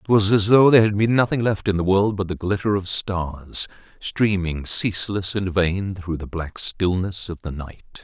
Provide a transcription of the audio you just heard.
It was as though there had been nothing left in the world but the glitter of stars, streaming ceaseless and vain through the black stillness of the night.